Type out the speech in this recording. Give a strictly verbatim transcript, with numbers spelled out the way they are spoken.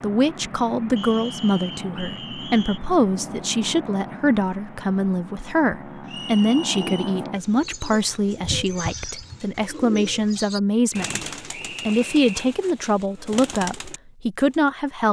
The witch called the girl's mother to her and proposed that she should let her daughter come and live with her, and then she could eat as much parsley as she liked, with exclamations of amazement. And if he had taken the trouble to look up, he could not have helped